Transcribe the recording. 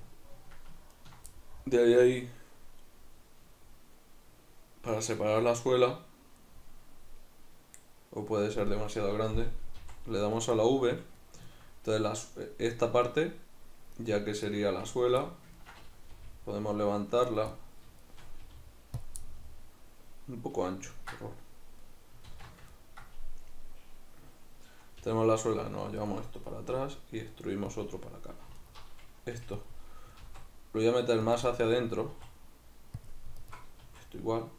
De ahí, para separar la suela, o puede ser demasiado grande, le damos a la V. Entonces esta parte, ya que sería la suela, podemos levantarla un poco ancho. Tenemos la suela, nos llevamos esto para atrás y extruimos otro para acá. Esto lo voy a meter más hacia adentro, esto igual,